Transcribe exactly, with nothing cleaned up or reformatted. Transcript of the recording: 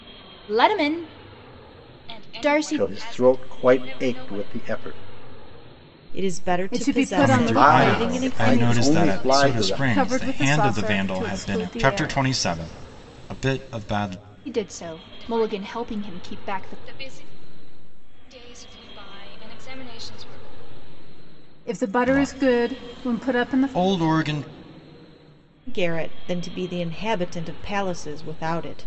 Let him in. Darcy. Till his throat quite ached with the effort. It is better to, to possess be put on the I, I noticed that at Soda Springs, the hand of the vandal had been... Chapter twenty-seven. A bit of bad... He did so, Mulligan helping him keep back the... The busy days flew by and examinations were... If the butter is good, when put up in the... Old Oregon... Garrett than to be the inhabitant of palaces without it.